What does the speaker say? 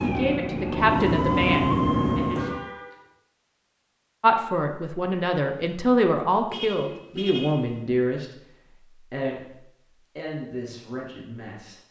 He gave it to the captain of the band, and his fought for it with one another until they were all killed. Be a woman, dearest, and end this wretched mess.